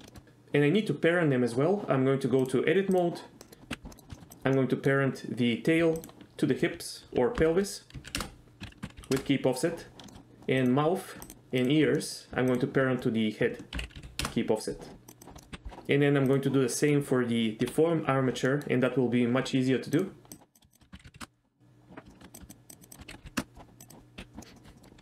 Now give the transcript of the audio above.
And I need to parent them as well. I'm going to go to edit mode. I'm going to parent the tail to the hips or pelvis with keep offset, and mouth and ears I'm going to parent to the head, keep offset. And then I'm going to do the same for the deform armature, and that will be much easier to do.